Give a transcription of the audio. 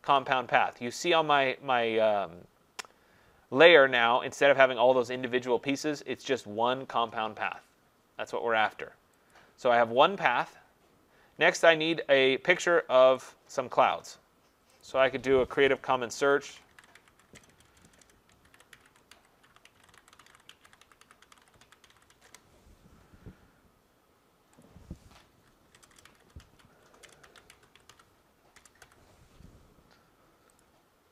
compound path. You see on my layer now, instead of having all those individual pieces, it's just one compound path. That's what we're after. So I have one path. Next, I need a picture of some clouds. So I could do a Creative Commons search.